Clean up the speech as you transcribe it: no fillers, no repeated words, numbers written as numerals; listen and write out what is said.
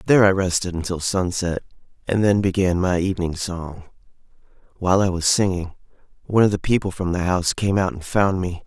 There I rested until sunset, and then began my evening song. While I was singing, one of the people from the house came out and found me